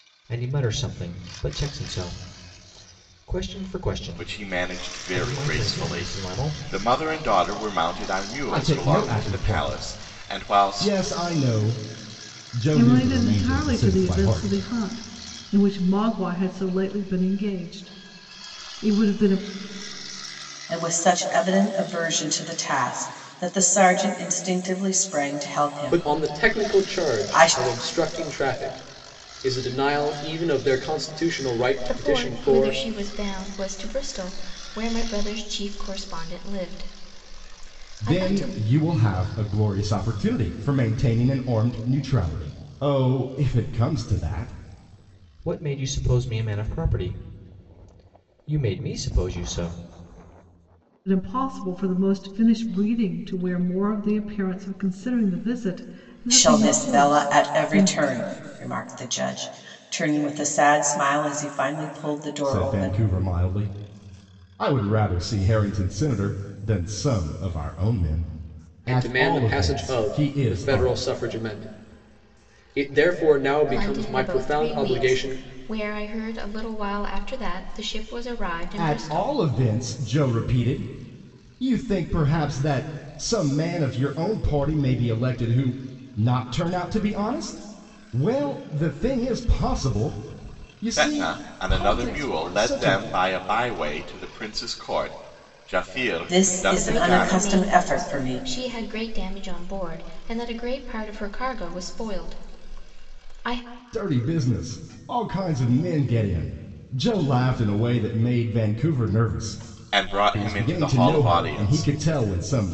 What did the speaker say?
And he mutters something, but checks himself. Question for question. Which he managed very gracefully. The mother and daughter were mounted on mules belonging to the palace, and whilst... Yes, I know. Joe related entirely to the events of the hunt, in which Magua had so lately been engaged. It would have been And with such evident aversion to the task, that the sergeant instinctively sprang to help him. But on the technical charge of obstructing traffic, is a denial even of their constitutional right to petition for... whither she was bound was to Bristol, where my brother's chief correspondent lived. Then you will have a glorious opportunity for maintaining an armed neutrality. Oh, if it comes to that. What made you suppose me a man of property? You made me suppose you so. It's impossible for the most finished breeding to wear more of the appearance of considering the visit. Shall miss Bella at every turn, remarked the judge, turning with a sad smile as he finally pulled the door open. Said Vancouver mildly. I would rather see Harrington senator than some of our own men. And demand the passage of the federal suffrage amendment. It therefore now becomes my profound obligation. Where I heard a little while after that the ship was arrived in Bristol. At all events, Joe repeated, you think perhaps that some man of your own party may be elected who not turn out to be honest? Well, the thing is possible. You see, Fetna and another mule led them by a byway to the prince's court. Jafir, this is an unaccustomed effort for me. She had great damage on board, and that a great part of her cargo was spoiled. Dirty business. All kinds of men get in. Joe laughed in a way that made Vancouver nervous. And brought him into the hall of audience. And he could tell when some